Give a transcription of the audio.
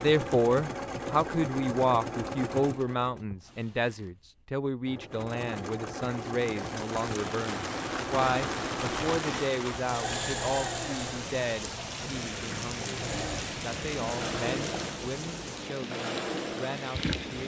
Therefore, how could we walk with you over mountains and deserts till we reached a land where the sun's rays no longer burned? Why, before the day was out we could all see the dead of fatigue and hunger, that they all, men, women, children, ran out to cheer